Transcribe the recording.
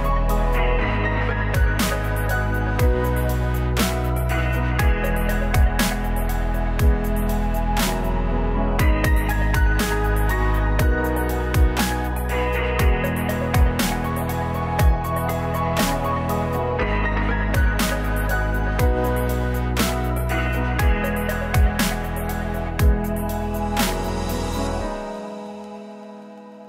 (no speech)